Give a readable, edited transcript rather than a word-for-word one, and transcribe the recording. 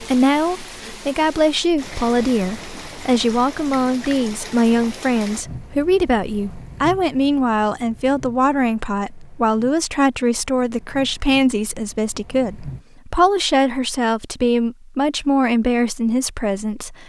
And now, may God bless you, Paula dear, as you walk among these, my young friends, who read about you. I went meanwhile and filled the watering pot, while Louis tried to restore the crushed pansies as best he could. Paula showed herself to be much more embarrassed in his presence